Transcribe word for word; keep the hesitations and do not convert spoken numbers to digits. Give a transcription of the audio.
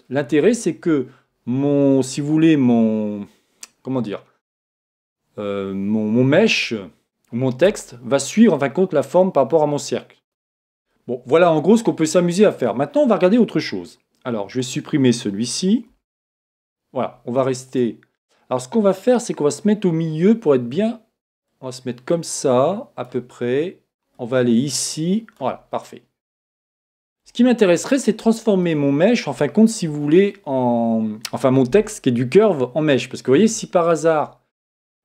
L'intérêt, c'est que mon, si vous voulez, mon, comment dire, euh, mon, mon mesh, mon texte va suivre en fin de compte la forme par rapport à mon cercle. Bon, voilà en gros ce qu'on peut s'amuser à faire. Maintenant, on va regarder autre chose. Alors, je vais supprimer celui-ci. Voilà, on va rester. Alors, ce qu'on va faire, c'est qu'on va se mettre au milieu pour être bien. On va se mettre comme ça, à peu près. On va aller ici. Voilà, parfait. Ce qui m'intéresserait, c'est de transformer mon mesh, en fin de compte, si vous voulez, en... enfin mon texte qui est du curve en mesh. Parce que vous voyez, si par hasard,